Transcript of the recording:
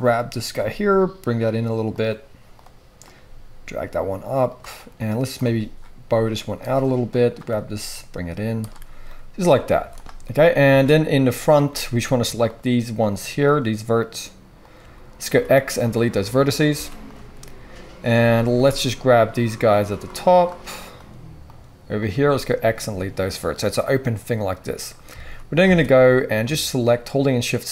grab this guy here, bring that in a little bit, drag that one up, and let's maybe bow this one out a little bit, grab this, bring it in, just like that. Okay, and then in the front, we just want to select these ones here, these verts. Let's go X and delete those vertices. And let's just grab these guys at the top. Over here, let's go X and delete those verts. So it's an open thing like this. We're then going to go and just select, holding in Shift